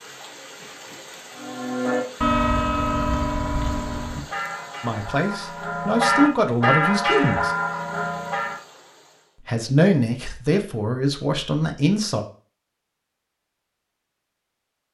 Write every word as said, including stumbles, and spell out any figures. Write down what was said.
My place, and I've still got a lot of his things. Has no neck, therefore is washed on the inside.